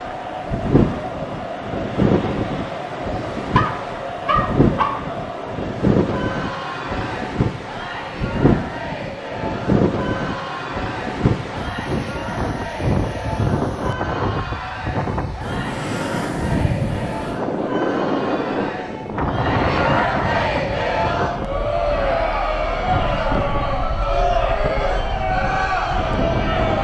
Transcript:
(no speech)